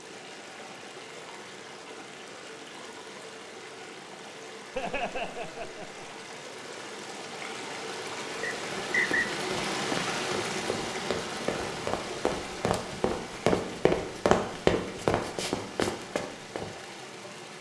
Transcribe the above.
(no speech)